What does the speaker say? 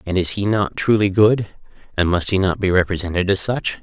And is he not truly good? And must he not be represented as such?